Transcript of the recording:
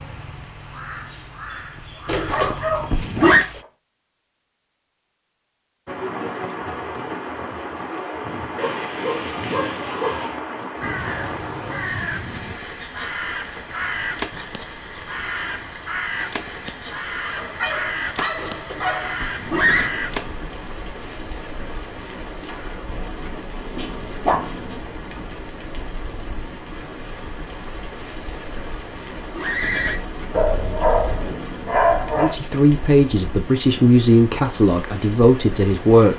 83 pages of the British Museum catalogue are devoted to his work.